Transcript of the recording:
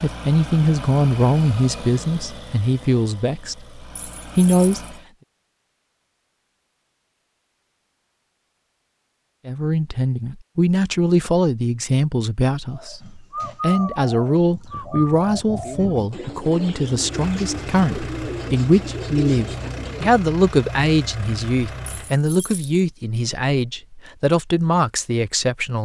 If anything has gone wrong in his business and he feels vexed, he knows ever intending it. We naturally follow the examples about us, and as a rule, we rise or fall according to the strongest current in which we live. He had the look of age in his youth, and the look of youth in his age that often marks the exceptional.